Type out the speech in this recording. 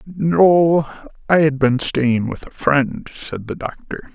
"No, I had been staying with a friend," said the doctor.